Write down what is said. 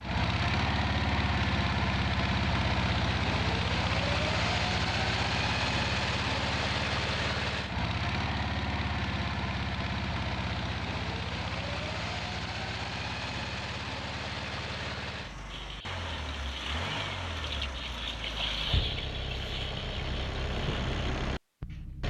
(no speech)